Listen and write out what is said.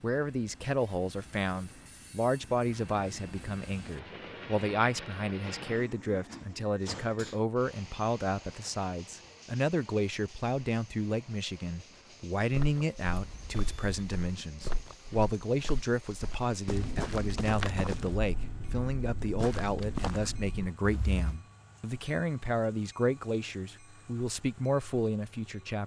Wherever these kettle holes are found, large bodies of ice have become anchored, while the ice behind it has carried the drift until it is covered over and piled up at the sides. Another glacier plowed down through Lake Michigan, widening it out to its present dimensions, while the glacial drift was deposited at what is now the head of the lake, filling up the old outlet and thus making a great dam. Of the carrying power of these great glaciers, we will speak more fully in a future chapter.